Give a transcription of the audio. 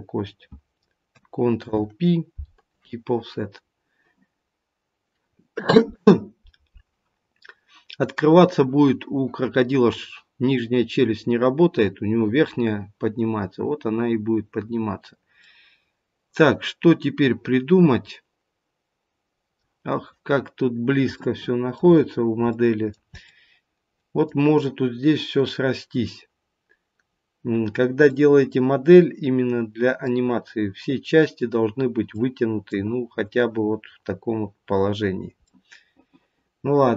кость. Ctrl-P и Offset. Открываться будет у крокодила нижняя челюсть не работает, у него верхняя поднимается. Вот она и будет подниматься. Так, что теперь придумать? Ах, как тут близко все находится у модели. Вот может вот здесь все срастись. Когда делаете модель именно для анимации, все части должны быть вытянуты, ну хотя бы вот в таком вот положении. Ну ладно.